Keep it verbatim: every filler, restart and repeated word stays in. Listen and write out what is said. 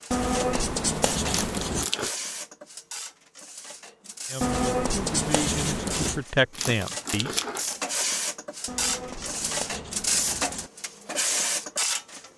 To protect them. See?